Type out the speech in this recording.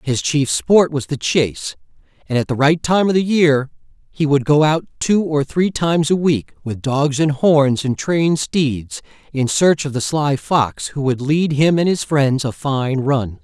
His chief sport was the chase, and at the right time of the year, he would go out 2 or 3 times a week with dogs and horns and trained steeds in search of the sly fox who would lead him and his friends a fine run.